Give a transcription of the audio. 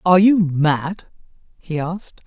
"Are you mad?" he asked.